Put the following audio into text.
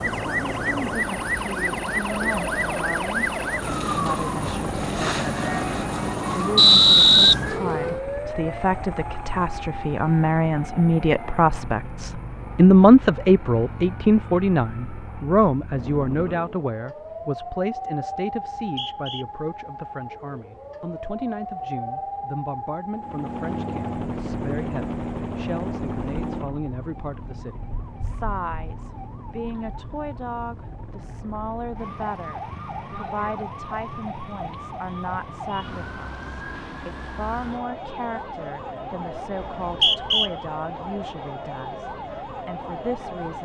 The effect of the catastrophe on Marianne's immediate prospects. In the month of April 1849, Rome, as you are no doubt aware, was placed in a state of siege by the approach of the French army. On the 29th of June, the bombardment from the French camp was very heavy, shells and grenades falling in every part of the city. Size. Being a toy dog, the smaller the better, provided Typhon points are not sacrificed. A far more character than the so-called toy dog usually does, and for this reason